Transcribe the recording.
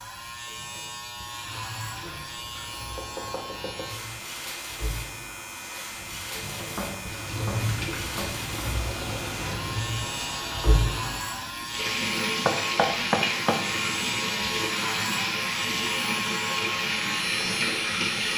(no speech)